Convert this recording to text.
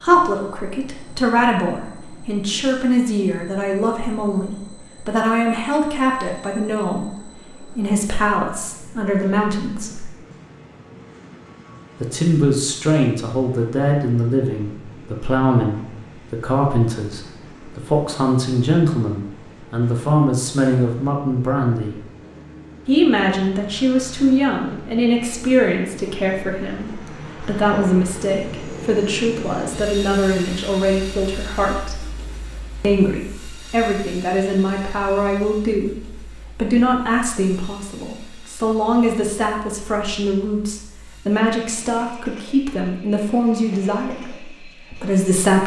Hop, little cricket, to Ratibor, and chirp in his ear that I love him only, but that I am held captive by the gnome in his palace under the mountains. The timbers strain to hold the dead and the living, the ploughmen, the carpenters, the fox-hunting gentlemen, and the farmers smelling of mutton brandy. He imagined that she was too young and inexperienced to care for him, but that was a mistake, for the truth was that another image already filled her heart. Angry, everything that is in my power I will do, but do not ask the impossible. So long as the sap was fresh in the roots, the magic stuff could keep them in the forms you desired. But as the sap